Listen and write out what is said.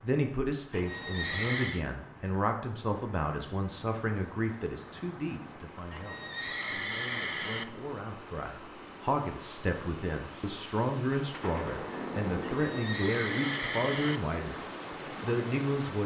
Then he put his face in his hands again and rocked himself about as one suffering a grief that is too deep to find help. And no one was in or outcry. Hoggins stepped within, was stronger and stronger, and the threatening glare reached farther and wider. The Negro's voice